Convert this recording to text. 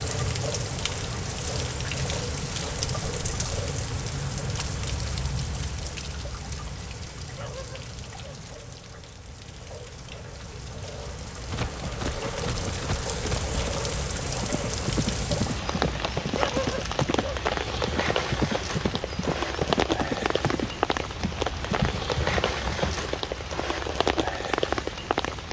(no speech)